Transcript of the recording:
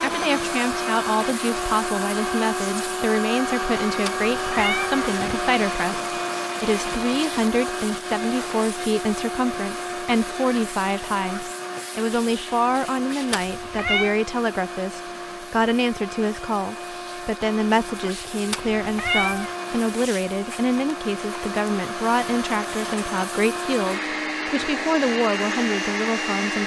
After they have tramped out all the juice possible by this method, the remains are put into a great press, something like a cider press. It is 374 feet in circumference and 45 high. It was only far on in the night that the weary telegraphist got an answer to his call, but then the messages came clear and strong and obliterated, and in many cases the government brought in tractors and plowed great fields, which before the war were hundreds of little farms and